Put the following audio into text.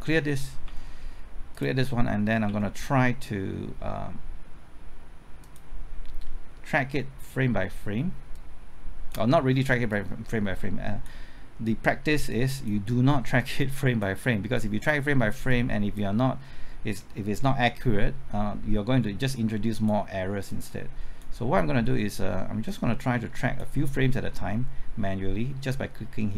clear this one, and then I'm going to try to track it frame by frame, or not really track it frame by frame. The practice is you do not track it frame by frame, because if you track it frame by frame and if you're not, if it's not accurate, you're going to just introduce more errors instead. So what I'm going to do is I'm just going to try to track a few frames at a time manually, just by clicking